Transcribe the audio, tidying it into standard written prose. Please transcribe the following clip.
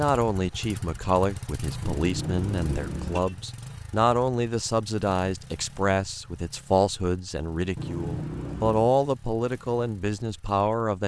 Not only Chief McCulloch with his policemen and their clubs, not only the subsidized Express with its falsehoods and ridicule, but all the political and business power of the